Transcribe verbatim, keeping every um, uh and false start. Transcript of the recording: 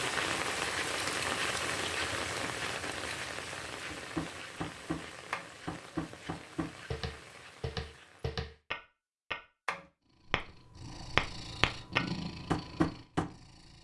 (no speech)